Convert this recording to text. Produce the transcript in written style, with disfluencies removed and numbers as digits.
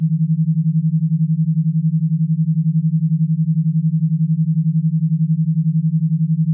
(no speech)